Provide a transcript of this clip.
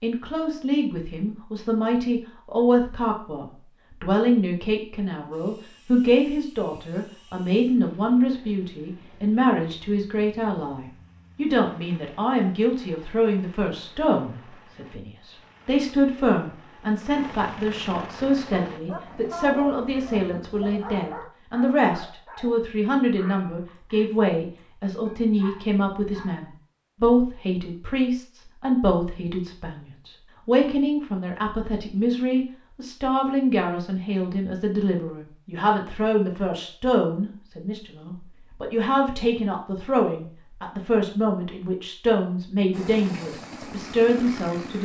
In close league with him was the mighty Owath Kakwa, dwelling near Cape Canaveral, who gave his daughter, a maiden of wondrous beauty, in marriage to his great ally. "You don't mean that I am guilty of throwing the first stone?" said Phineas. They stood firm, and sent back their shots so steadily that several of the assailants were laid dead, and the rest, 200 or 300 in number, gave way as Ottigny came up with his men. Both hated priests, and both hated Spaniards. Wakening from their apathetic misery, the starveling garrison hailed him as the deliverer. "You haven't thrown the first stone," said Mr. Low, "but you have taken up the throwing at the first moment in which stones may be dangerous." Bestirred themselves to